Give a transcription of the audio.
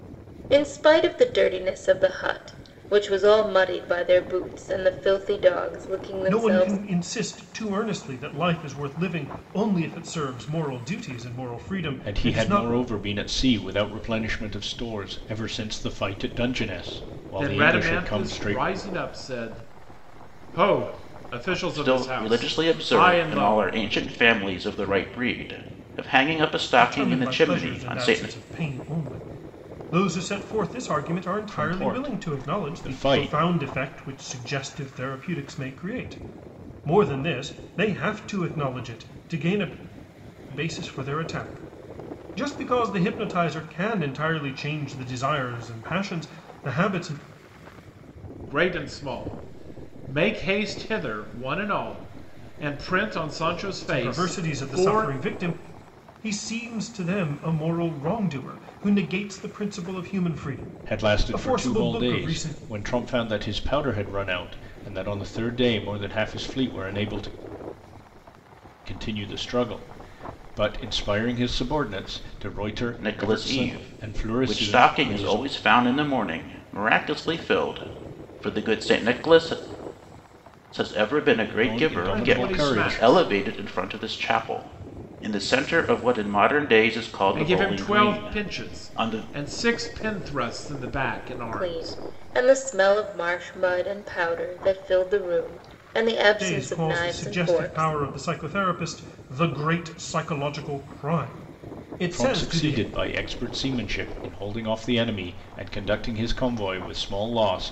In spite of the dirtiness of the hut, which was all muddied by their boots and the filthy dogs licking themselves... No one can insist too earnestly that life is worth living only if it serves moral duties and moral freedom. And he had moreover been at sea without replenishment of stores ever since the fight at Dungeness, while then the English had come straight... rising up, said, "Ho, officials of this house, still religiously observed in all our ancient families of the right breed, of hanging up a stocking in the chimney on Satan. Those who set forth this argument are entirely willing to acknowledge the profound effect which suggestive therapeutics may create. More than this, they have to acknowledge it to gain a basis for their attack. Just because the hypnotizer can entirely change the desires and passions, the habits and... Great and small, make haste hither, one and all, and print on Sancho's face the perversities of the suffering victim. He seems to them a moral wrongdoer who negates the principle of human freedom." Had lasted for 2 whole days, when Tromp found that his powder had run out, and that on the 3rd day more than half his fleet were unable to continue the struggle. But inspiring his subordinates, De Ruyter, Nicholas Eve, and Fleurus, which stocking is always found in the morning, miraculously filled, for the good St. Nicholas has ever been a great giver of gifts, was elevated in front of this chapel, in the center of what in modern days is called the Bowling Green. And give him 12 pinches, and 6 pin thrusts in the back and arms. Clean, and the smell of marsh mud and powder that filled the room, and the absence of knives and forks. The suggestive power of the psychotherapist, the great psychological crime. Tromp succeeded by expert seamanship in holding off the enemy and conducting his convoy with small loss